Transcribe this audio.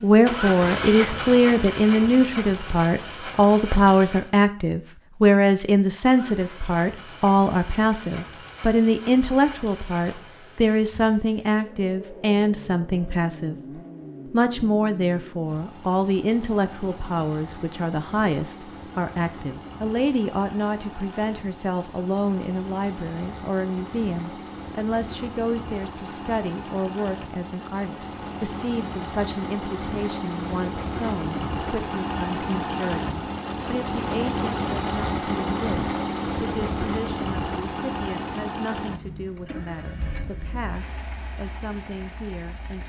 Wherefore, it is clear that in the nutritive part, all the powers are active, whereas in the sensitive part, all are passive. But in the intellectual part, there is something active and something passive. Much more, therefore, all the intellectual powers, which are the highest, are active. A lady ought not to present herself alone in a library or a museum, unless she goes there to study or work as an artist. The seeds of such an imputation once sown quickly come to maturity. But if the agent does not exist, the disposition of the recipient has nothing to do with the matter. The past, as something here and